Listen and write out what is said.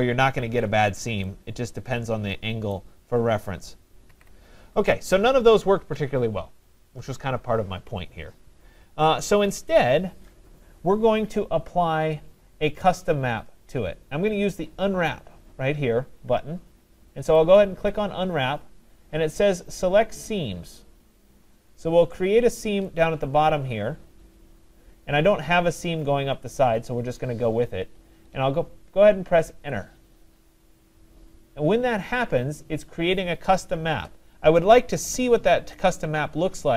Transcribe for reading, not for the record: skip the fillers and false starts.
you're not going to get a bad seam. It just depends on the angle for reference. Okay, so none of those worked particularly well, which was kind of part of my point here. So instead, we're going to apply a custom map to it. I'm going to use the Unwrap right here button. And so I'll go ahead and click on Unwrap, and it says Select Seams. So we'll create a seam down at the bottom here. And I don't have a seam going up the side, so we're just going to go with it. And I'll go ahead and press Enter. And when that happens, it's creating a custom map. I would like to see what that custom map looks like.